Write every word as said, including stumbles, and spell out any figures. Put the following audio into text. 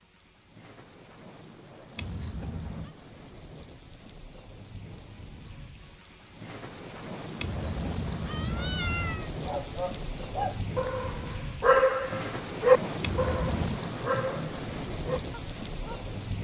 (no speech)